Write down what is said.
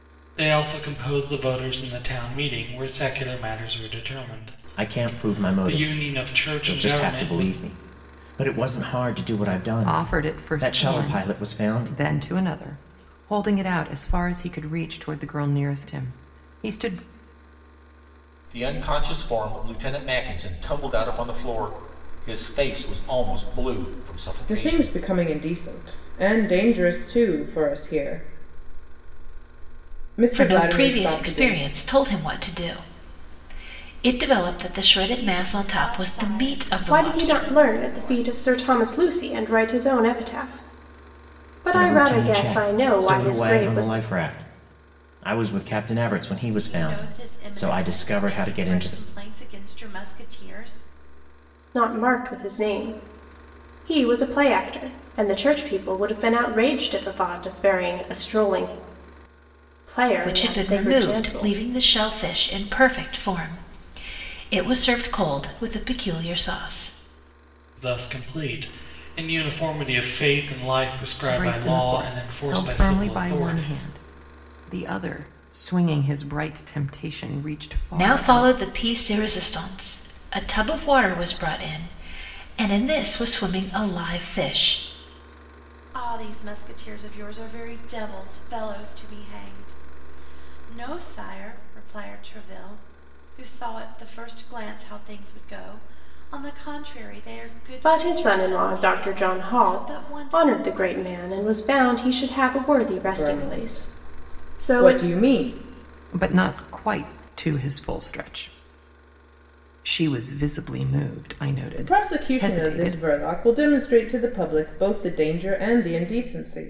They also composed the voters in the town meeting, where secular matters were determined. I can't prove my motives. The union of church and government. You'll just have to believe me. But it wasn't hard to do what I've done. Offered it first. That shuttle pilot was found. Then to another, holding it out as far as he could reach toward the girl nearest him. He stood. The unconscious form of Lieutenant Mackinson tumbled out upon the floor. His face was almost blue from suffocation. The thing's becoming indecent. And dangerous, too, for us here. Mr. From a previous experience told him what to do. It developed that the shredded mass on top was the meat of the lobster. Why did he not learn at the feet of Sir Thomas Lucy and write his own epitaph? But I rather guess I know why his grave was... life raft. I was with Captain Everts when he was found, so I discovered how to get into the complaints against your musketeers. Not marked with his name. He was a play actor, and the church people would have been outraged at the thought of burying a strolling player, which had been removed, leaving the shellfish in perfect form. It was served cold with a peculiar sauce. Thus complete, in uniformity of faith and life prescribed by law and enforced by civil authorities. By one hand. The other, swinging his bright temptation, reached far. Now followed the piece de resistance. A tub of water was brought in, and in this was swimming a live fish. Ah, these musketeers of yours are very devils, fellows to be hanged. No, sire, replied Treville, who saw at the first glance how things would go. On the contrary, they are good. But his son-in-law, Dr. John Hall, honored the great man and was bound he should have a worthy resting place. So what do you mean? But not quite to his full stretch. She was visibly moved, I noted. The prosecution of this verloc will demonstrate to the public both the danger and the indecency.